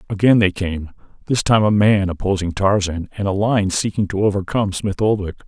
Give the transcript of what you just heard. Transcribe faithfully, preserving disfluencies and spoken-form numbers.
Again they came, this time a man opposing Tarzan and a lion seeking to overcome Smith Oldwick.